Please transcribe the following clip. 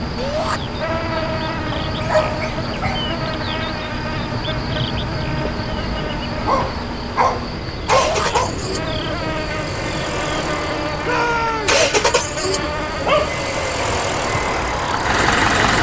(no speech)